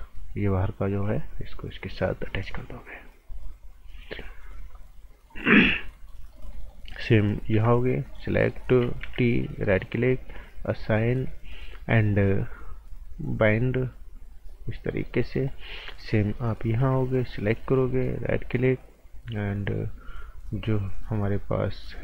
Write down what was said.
ये बाहर का जो है इसको इसके साथ अटैच कर दोगे। सेम यहाँ हो गए, select T, right click, assign and bind, इस तरीके से। सेम आप यहाँ हो गए, सिलेक्ट करोगे, राइट क्लिक एंड जो हमारे पास